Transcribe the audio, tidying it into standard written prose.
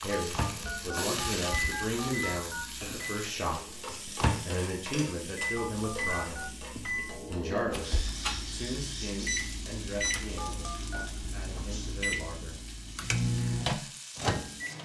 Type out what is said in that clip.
Harry was lucky enough to bring him down at the first shot, and an achievement that filled him with pride. And Jarvis soon skinned and dressed the animal, adding him to their larder.